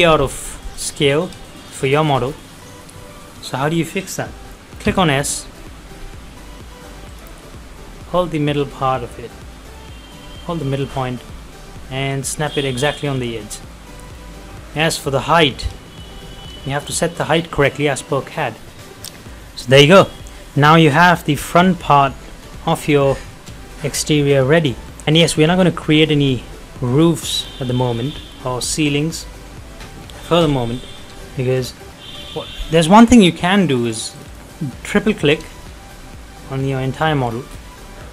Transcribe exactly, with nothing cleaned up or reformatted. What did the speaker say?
out of scale for your model. So how do you fix that? Click on S, hold the middle part of it, hold the middle point and snap it exactly on the edge. As for the height, you have to set the height correctly as per C A D. So there you go. Now you have the front part of your exterior ready. And yes, we're not going to create any roofs at the moment or ceilings for the moment, because well, there's one thing you can do is triple click on your entire model,